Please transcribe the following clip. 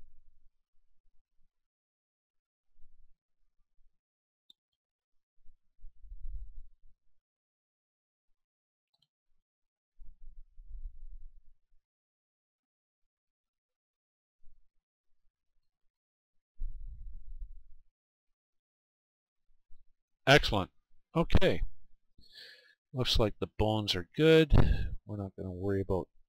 Excellent. Okay. Looks like the bones are good. We're not going to worry about